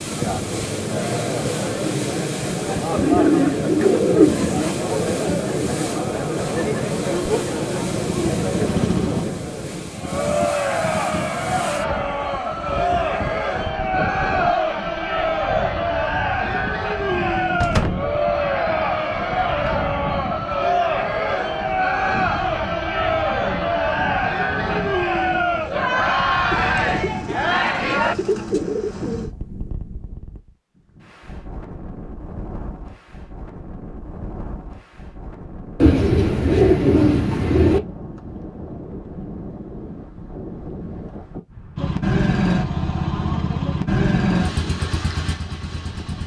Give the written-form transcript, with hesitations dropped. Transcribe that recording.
(no speech)